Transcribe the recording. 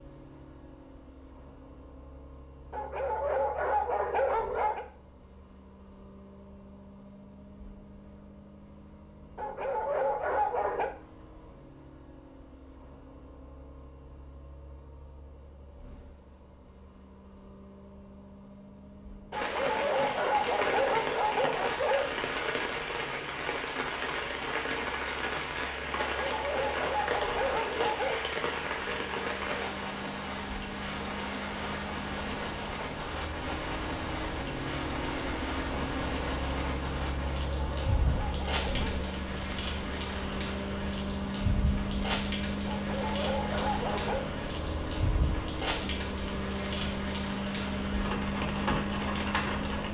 (no speech)